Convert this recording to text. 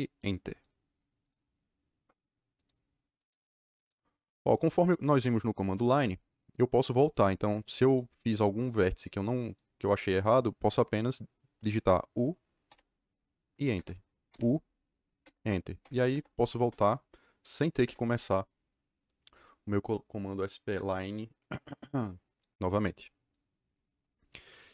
Enter. Ó, conforme nós vimos no comando line, eu posso voltar. Então, se eu fiz algum vértice que eu achei errado, posso apenas digitar U e Enter. U, Enter. E aí, posso voltar sem ter que começar o meu comando spline novamente.